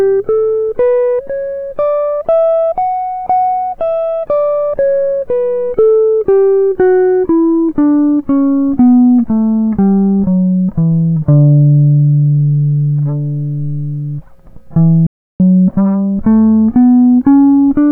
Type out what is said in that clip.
(no speech)